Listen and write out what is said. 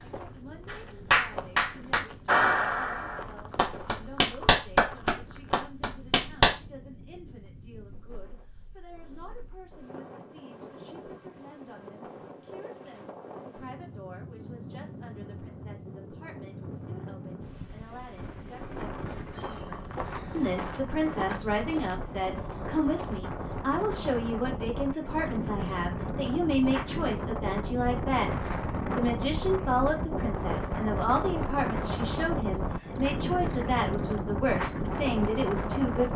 Monday to Friday, she never stops. And on those days, as she comes into the town, she does an infinite deal of good, for there is not a person who is diseased but she puts her hand on them and cures them. The private door, which was just under the princess's apartment, was soon opened, and Aladdin conducted us into the chamber. On this, the princess, rising up, said, "Come with me. I will show you what vacant apartments I have, that you may make choice of that you like best." The magician followed the princess, and of all the apartments she showed him, made choice of that which was the worst, saying that it was too good